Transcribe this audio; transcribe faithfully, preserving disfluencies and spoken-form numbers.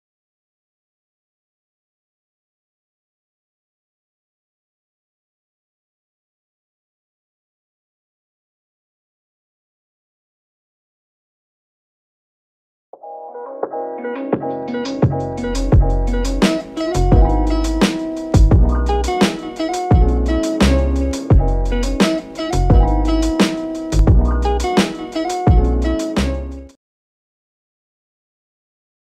(no speech)